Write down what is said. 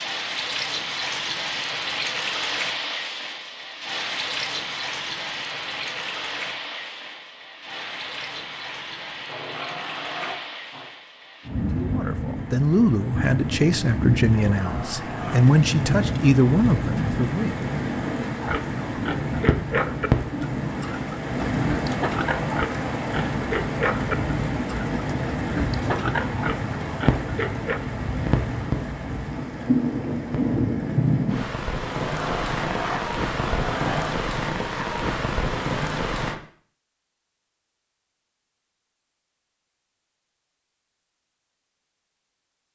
Then Lulu had to chase after Jimmy and Alice, and when she touched either one of them with her wing,